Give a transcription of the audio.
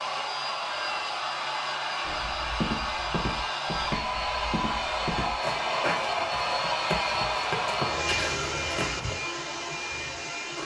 (no speech)